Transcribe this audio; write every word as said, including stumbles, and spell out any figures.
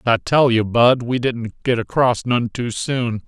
I tell you, bud, we didn't get across none too soon.